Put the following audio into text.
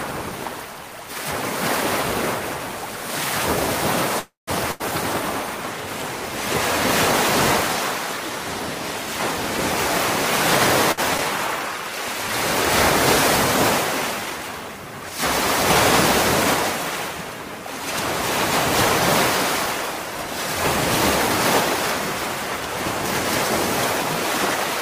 (no speech)